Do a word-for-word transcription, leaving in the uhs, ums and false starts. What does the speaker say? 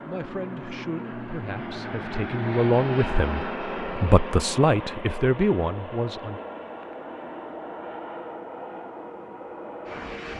My friend should, perhaps, have taken you along with him, but the slight, if there be one, was un-